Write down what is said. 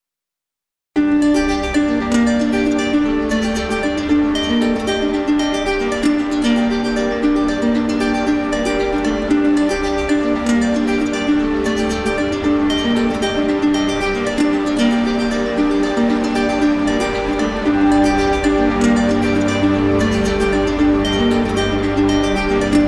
(no speech)